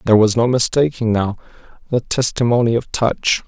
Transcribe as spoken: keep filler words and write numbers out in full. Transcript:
There was no mistaking now the testimony of touch.